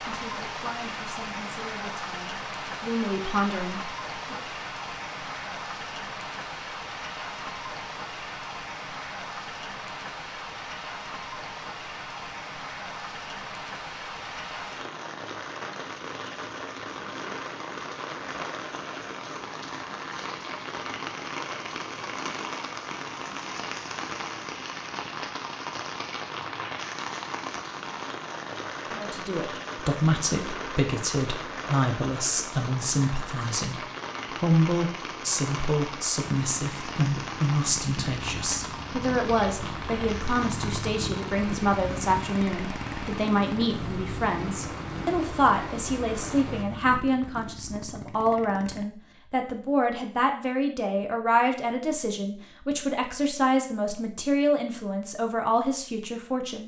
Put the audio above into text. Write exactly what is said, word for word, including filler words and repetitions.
I'll take it five for some considerable time. Gloomily pondering. Do it. Dogmatic, bigoted, libellous and unsympathising, humble, simple, submissive and unostentatious. Hither it was that he had promised Eustacia to bring his mother this afternoon, that they might meet and be friends. Little thought, as he lay sleeping in happy unconsciousness of all around him, that the board had that very day arrived at a decision which would exercise the most material influence over all his future fortunes.